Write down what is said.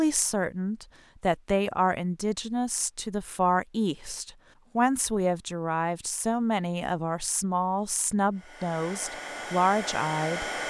certain that they are indigenous to the Far East, whence we have derived so many of our small, snub-nosed, large-eyed,